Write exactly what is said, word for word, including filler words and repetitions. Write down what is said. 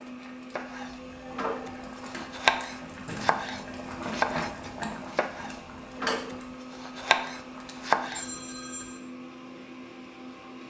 (no speech)